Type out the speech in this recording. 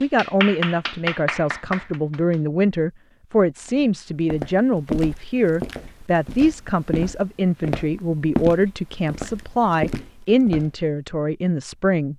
We got only enough to make ourselves comfortable during the winter, for it seems to be the general belief here that these companies of infantry will be ordered to Camp Supply, Indian Territory, in the spring.